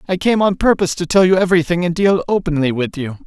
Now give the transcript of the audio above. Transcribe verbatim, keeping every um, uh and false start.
I came on purpose to tell you everything and deal openly with you.